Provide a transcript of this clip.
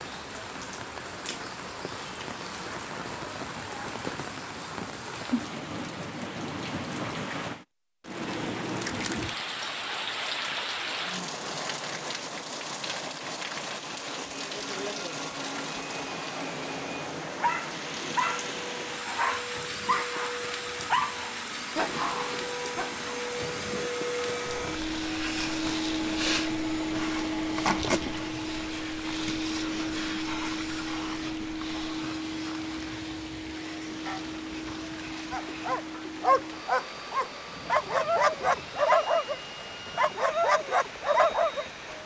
(no speech)